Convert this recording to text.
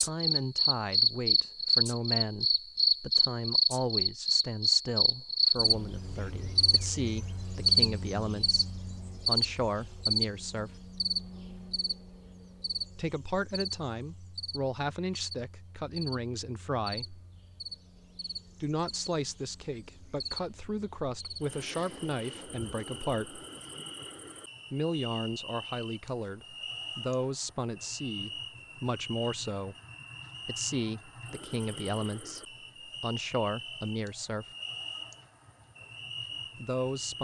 Time and tide wait for no man, but time always stands still for a woman of 30. At sea, the king of the elements. On shore, a mere serf. Take a part at a time, roll ½ inch thick, cut in rings and fry. Do not slice this cake, but cut through the crust with a sharp knife and break apart. Mill yarns are highly colored. Those spun at sea, much more so. At sea, the king of the elements. On shore, a mere serf. Those spun